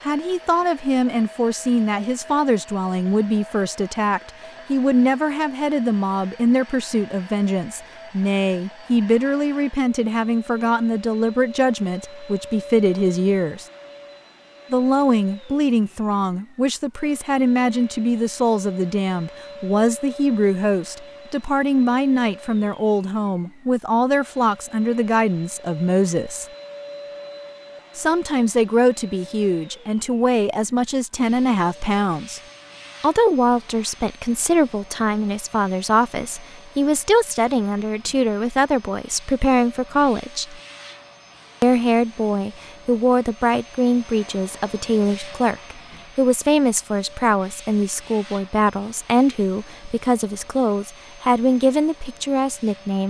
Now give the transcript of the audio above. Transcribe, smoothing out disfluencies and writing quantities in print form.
Had he thought of him and foreseen that his father's dwelling would be first attacked, he would never have headed the mob in their pursuit of vengeance. Nay, he bitterly repented having forgotten the deliberate judgment which befitted his years. The lowing, bleeding throng, which the priests had imagined to be the souls of the damned, was the Hebrew host, departing by night from their old home, with all their flocks under the guidance of Moses. Sometimes they grow to be huge, and to weigh as much as 10.5 pounds. Although Walter spent considerable time in his father's office, he was still studying under a tutor with other boys, preparing for college. A fair-haired boy who wore the bright green breeches of a tailor's clerk, who was famous for his prowess in these schoolboy battles, and who, because of his clothes, had been given the picturesque nickname